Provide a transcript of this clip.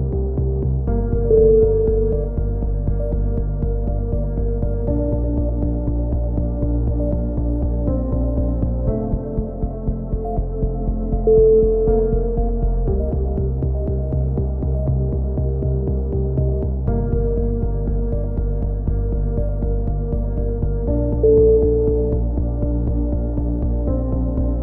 (no speech)